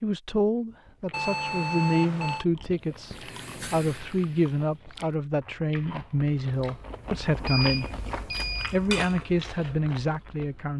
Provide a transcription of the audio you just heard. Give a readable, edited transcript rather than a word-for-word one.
He was told that such was the name on 2 tickets out of 3 given up out of that train at Maze Hill. Let's head come in. Every anarchist had been exactly accounted